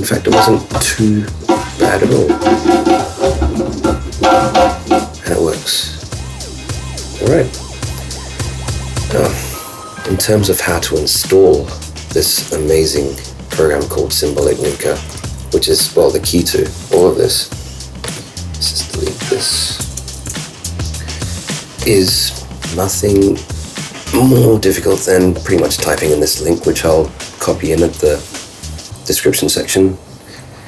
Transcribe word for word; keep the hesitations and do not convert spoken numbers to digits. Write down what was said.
In fact, it wasn't too bad at all. And it works. Alright. Now, in terms of how to install this amazing program called Symbolic Linker, which is, well, the key to all of this, let's just delete this, is nothing more difficult than pretty much typing in this link, which I'll copy in at the description section.